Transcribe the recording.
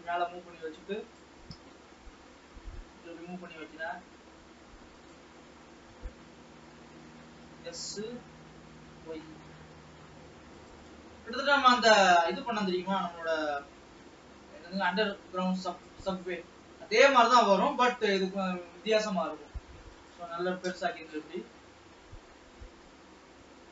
மேல மூவ் பண்ணி வச்சிட்டு இது ரிமூவ் பண்ணி வைக்கிறேன். S Y கிட்டத்தட்ட நம்ம அந்த இது பண்ண தெரியுமா நம்மளோட என்னது அண்டர் கிரவுண்ட் சப்வே அதே மாதிரி தான் வரும். பட் இது வித்தியாசமா இருக்கும். சோ நல்ல பெருசாக்கிட்டு இப்படி